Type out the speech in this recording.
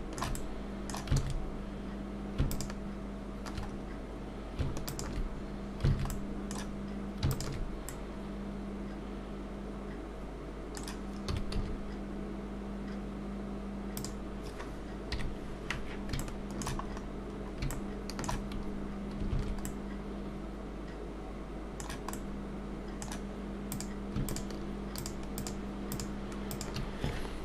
(no speech)